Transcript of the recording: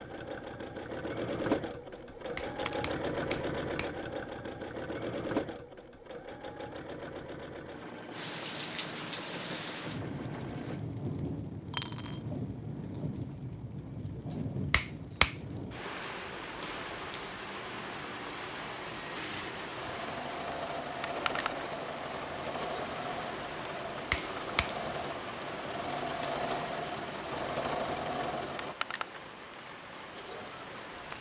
(no speech)